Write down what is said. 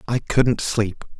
I couldn't sleep.